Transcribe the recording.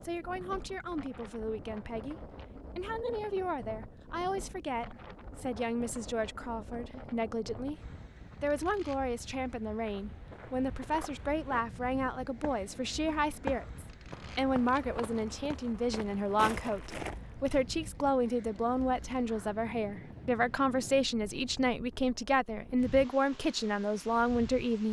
So you're going home to your own people for the weekend, Peggy? And how many of you are there? I always forget, said young Mrs. George Crawford, negligently. There was one glorious tramp in the rain, when the professor's great laugh rang out like a boy's for sheer high spirits, and when Margaret was an enchanting vision in her long coat, with her cheeks glowing through the blown wet tendrils of her hair. Of our conversation as each night we came together in the big warm kitchen on those long winter evenings.